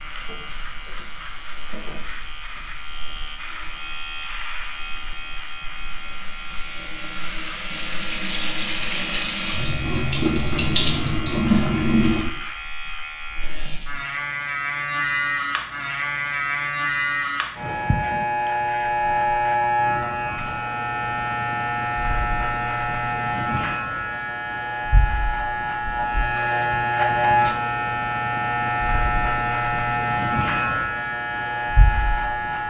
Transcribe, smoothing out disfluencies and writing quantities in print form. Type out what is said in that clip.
(no speech)